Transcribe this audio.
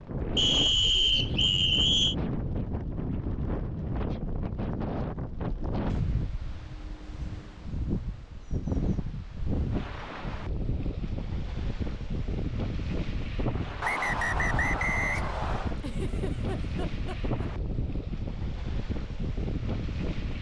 (no speech)